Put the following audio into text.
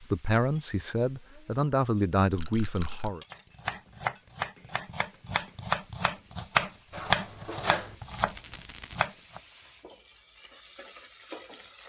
The parents, he said, had undoubtedly died of grief and horror.